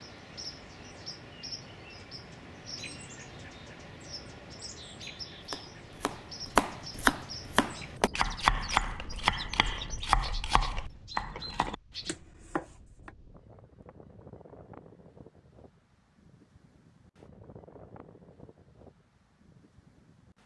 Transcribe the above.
(no speech)